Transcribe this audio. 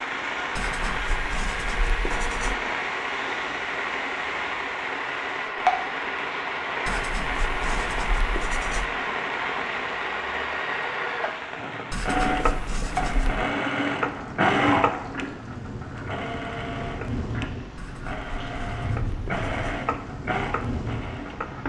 (no speech)